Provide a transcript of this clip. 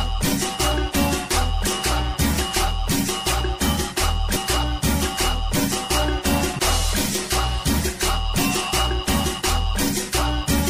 (no speech)